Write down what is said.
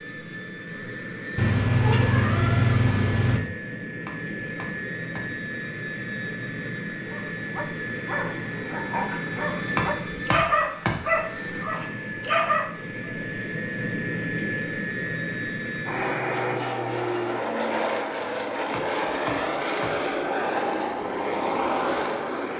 (no speech)